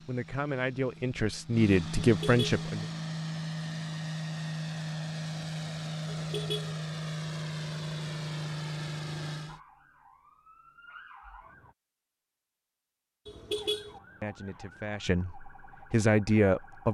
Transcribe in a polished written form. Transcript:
when the common ideal interests needed to give friendship imaginative fashion. His idea of